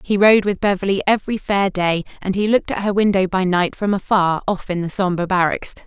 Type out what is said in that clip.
He rode with Beverly every fair day, and he looked at her window by night from afar off in the somber barracks.